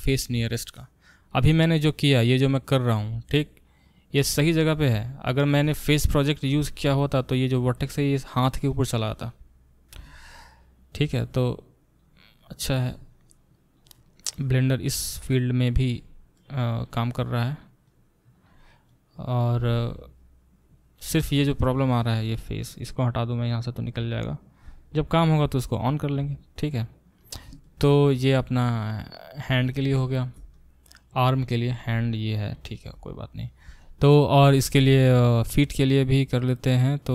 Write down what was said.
Face nearest का। अभी मैंने जो किया, ये जो मैं कर रहा हूँ, ठीक, ये सही जगह पे है। अगर मैंने फेस प्रोजेक्ट यूज़ किया होता तो ये जो वर्टेक्स है ये हाथ के ऊपर चला आता, ठीक है। तो अच्छा है, ब्लेंडर इस फील्ड में भी काम कर रहा है। और सिर्फ ये जो प्रॉब्लम आ रहा है ये फेस, इसको हटा दूँ मैं यहाँ से तो निकल जाएगा। जब काम होगा तो उसको ऑन कर लेंगे, ठीक है। तो ये अपना हैंड के लिए हो गया, आर्म के लिए हैंड ये है, ठीक है, कोई बात नहीं। तो और इसके लिए फीट के लिए भी कर लेते हैं। तो